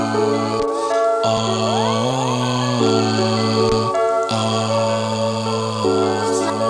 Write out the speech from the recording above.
(no speech)